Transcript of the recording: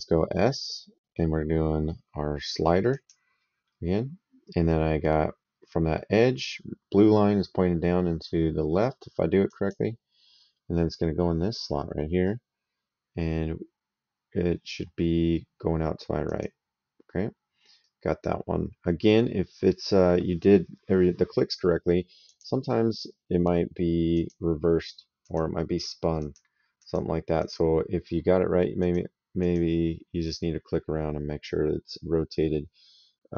go S, and we're doing our slider again. And then I got from that edge, blue line is pointing down into the left if I do it correctly. And then it's going to go in this slot right here. And it should be going out to my right. Okay, got that one. Again, if it's you did the clicks correctly, sometimes it might be reversed or it might be spun, something like that. So if you got it right, maybe you just need to click around and make sure it's rotated